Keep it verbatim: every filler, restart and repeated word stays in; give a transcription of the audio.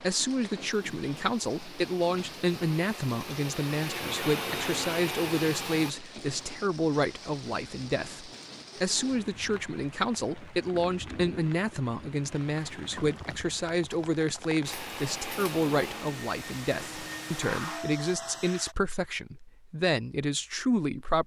As soon as the church met in council, it launched an anathema against the masters who had exercised over their slaves this terrible right of life and death. As soon as the church met in council, it launched an anathema against the masters who had exercised over their slaves this terrible right of life and death. In turn, it exists in its perfection. Then it is truly proper